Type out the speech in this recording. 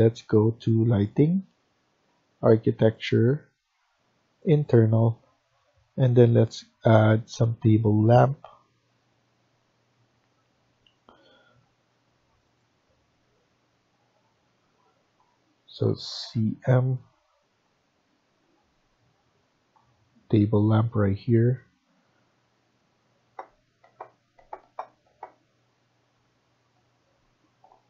Let's go to lighting, architecture, internal, and then let's add some table lamp. So CM, table lamp right here.